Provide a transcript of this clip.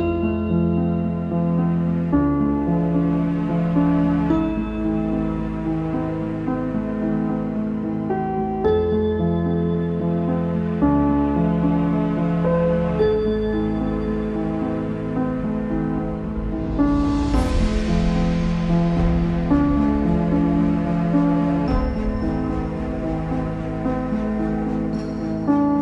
(no speech)